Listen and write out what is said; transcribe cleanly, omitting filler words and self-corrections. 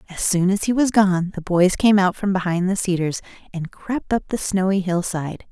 As soon as he was gone, the boys came out from behind the cedars and crept up the snowy hillside.